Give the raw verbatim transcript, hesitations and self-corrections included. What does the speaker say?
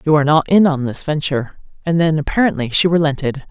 You are not in on this venture." And then apparently she relented.